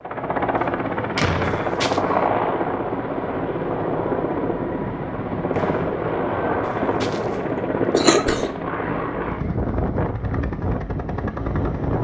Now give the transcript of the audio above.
(no speech)